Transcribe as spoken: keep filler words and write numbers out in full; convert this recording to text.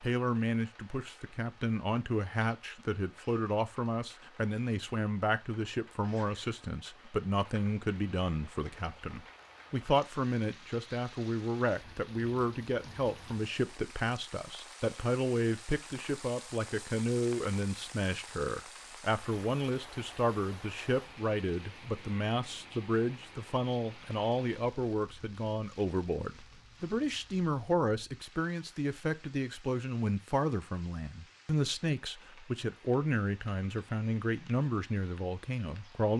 Taylor managed to push the captain onto a hatch that had floated off from us, and then they swam back to the ship for more assistance, but nothing could be done for the captain. We thought for a minute, just after we were wrecked, that we were to get help from a ship that passed us. That tidal wave picked the ship up like a canoe and then smashed her. After one list to starboard, the ship righted, but the masts, the bridge, the funnel, and all the upper works had gone overboard. The British steamer Horace experienced the effect of the explosion when farther from land, and the snakes, which at ordinary times are found in great numbers near the volcano, crawled